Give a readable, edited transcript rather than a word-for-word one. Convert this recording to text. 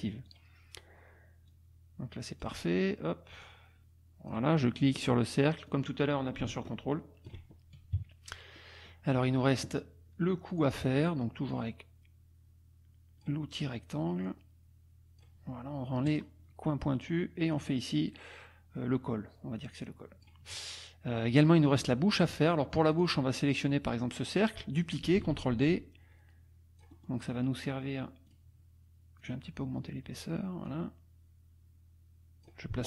active. Donc là c'est parfait, hop, voilà, je clique sur le cercle, comme tout à l'heure en appuyant sur CTRL. Alors il nous reste le coup à faire, donc toujours avec l'outil rectangle. Voilà, on rend les coins pointus et on fait ici le col, on va dire que c'est le col. Également il nous reste la bouche à faire. Alors pour la bouche on va sélectionner par exemple ce cercle, dupliquer, CTRL D, donc ça va nous servir, je vais un petit peu augmenter l'épaisseur, voilà. Je place